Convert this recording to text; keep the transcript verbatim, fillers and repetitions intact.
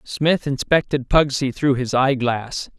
Smith inspected Pugsy through his eyeglass.